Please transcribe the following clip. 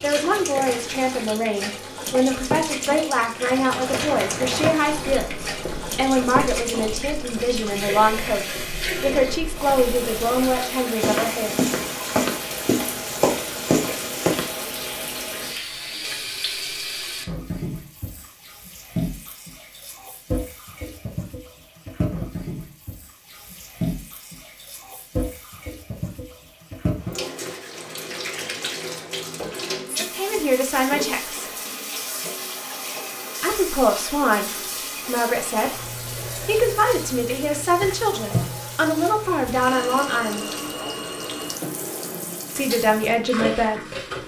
There was one glorious chant in the rain, when the professor's great laugh rang out like a boy's for sheer high spirits, and when Margaret was an enchanting vision in her long coat, with her cheeks glowing through the blown wet tendrils of her hair. To sign my checks. Apropos of swine, Margaret said, he confided to me that he has 7 children on a little farm down on Long Island. Seated on the edge of my bed,